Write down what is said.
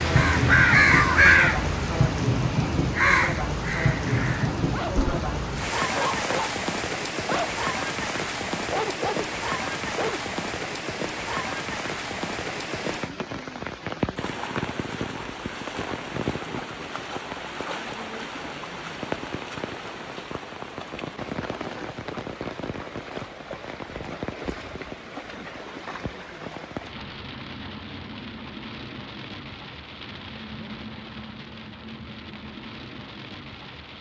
(no speech)